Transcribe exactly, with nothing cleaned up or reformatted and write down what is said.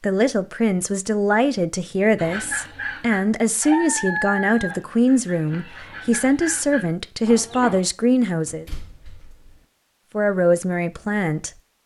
The little prince was delighted to hear this, and as soon as he had gone out of the queen's room, he sent his servant to his father's greenhouses for a rosemary plant.